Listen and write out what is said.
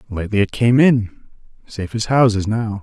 Lately it came in, safe as houses now.